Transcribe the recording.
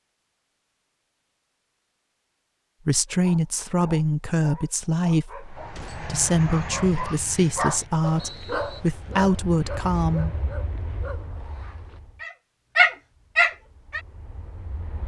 Restrain its throbbing, curb its life, dissemble truth with ceaseless art, with outward calm.